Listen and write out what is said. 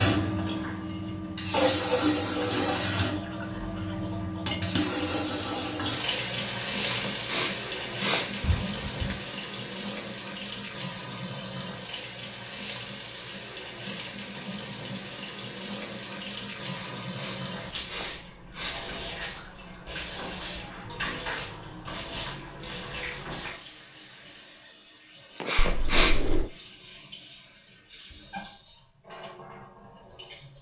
(no speech)